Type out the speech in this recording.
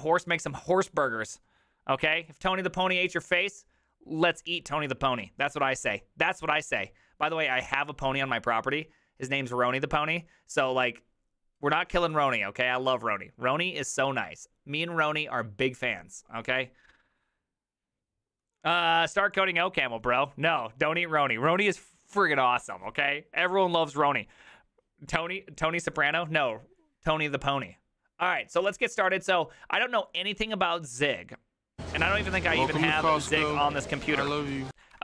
horse, make some horse burgers. Okay? If Tony the Pony ate your face, let's eat Tony the Pony. That's what I say. That's what I say. By the way, I have a pony on my property. His name's Roni the Pony. So, like, we're not killing Roni, okay? I love Roni. Roni is so nice. Me and Roni are big fans, okay? Start coding Oat Camel, bro. No, don't eat Roni. Roni is friggin' awesome, okay? Everyone loves Roni. Tony Soprano? No, Tony the Pony. All right, so let's get started. So I don't know anything about Zig, and I don't even think I even have Zig on this computer. I love you.